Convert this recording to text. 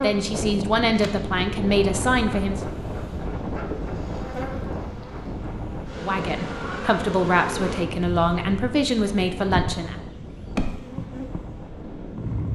Then she seized one end of the plank and made a sign for him. Wagon. Comfortable wraps were taken along and provision was made for luncheon.